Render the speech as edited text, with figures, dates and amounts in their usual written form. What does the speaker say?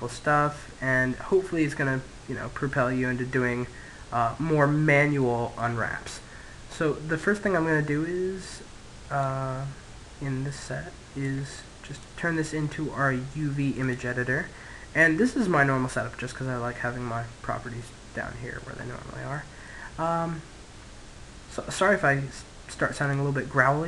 stuff, and hopefully it's going to, you know, propel you into doing more manual unwraps. So the first thing I'm going to do is in this set is just turn this into our UV image editor, and this is my normal setup just because I like having my properties down here where they normally are. So sorry if I start sounding a little bit growly.